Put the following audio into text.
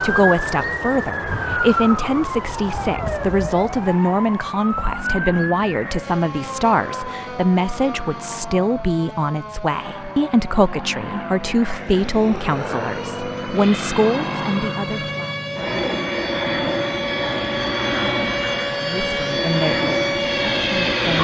To go a step further, if in 1066 the result of the Norman conquest had been wired to some of these stars, the message would still be on its way. He and coquetry are two fatal counselors, one scolds and the other flatters, whispering in their ear.